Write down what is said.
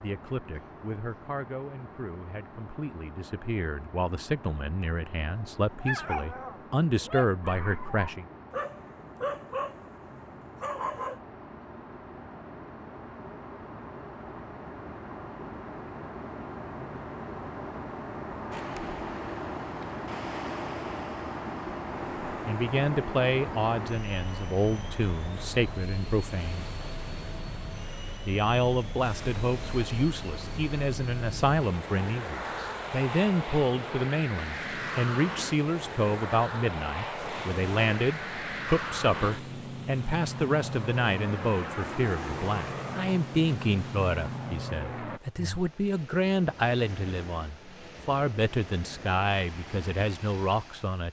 The Ecliptic, with her cargo and crew, had completely disappeared, while the signalman near at hand slept peacefully, undisturbed by her crashing. And began to play odds and ends of old tunes, sacred and profane. The Isle of Blasted Hopes was useless, even as an asylum for inebriates. They then pulled for the mainland, and reached Sealer's Cove about midnight, where they landed, cooked supper, and passed the rest of the night in the boat for fear of the black. "I am thinking, Flora," he said, "that this would be a grand island to live on. Far better than Skye, because it has no rocks on it.